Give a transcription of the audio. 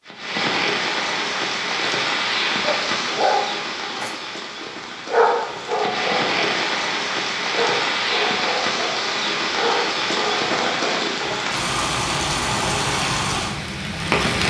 (no speech)